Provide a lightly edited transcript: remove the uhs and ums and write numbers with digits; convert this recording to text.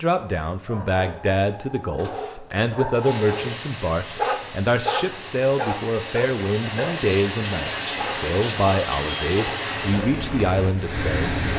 dropped down from Baghdad to the Gulf, and with other merchants embarked, and our ship sailed before a fair wind many days and nights, till by our aid we reached the island of Saint.